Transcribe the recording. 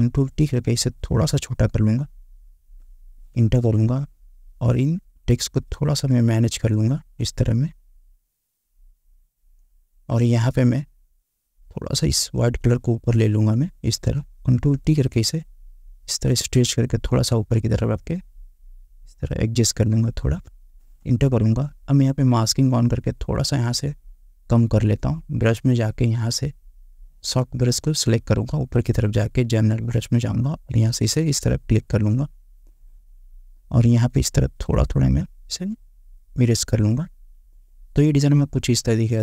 Into, ठीक है, इसे थोड़ा सा छोटा कर लूँगा, इंटर करूँगा और इन टेक्स्ट को थोड़ा सा मैं मैनेज कर लूँगा इस तरह में। और यहाँ पे मैं थोड़ा सा इस वाइट कलर को ऊपर ले लूँगा मैं इस तरह, कंट्रोल टी करके इसे इस तरह स्ट्रेच करके थोड़ा सा ऊपर की तरफ रख के इस तरह एडजस्ट कर लूँगा, थोड़ा इंटर करूँगा। अब मैं यहाँ पे मास्किंग ऑन करके थोड़ा सा यहाँ से कम कर लेता हूँ। ब्रश में जाके यहाँ से सॉफ्ट ब्रश को सिलेक्ट करूँगा, ऊपर की तरफ जाके जनरल ब्रश में जाऊँगा और यहाँ से इसे इस तरह क्लिक कर लूँगा और यहाँ पे इस तरह थोड़ा थोड़ा मैं इसे इरेज कर लूँगा। तो ये डिज़ाइन में कुछ इस तरह दिखेगा।